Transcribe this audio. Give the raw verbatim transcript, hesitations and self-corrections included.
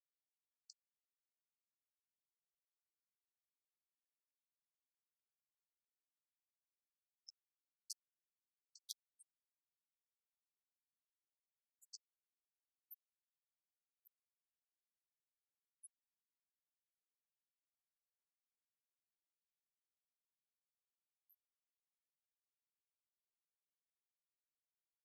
(no speech)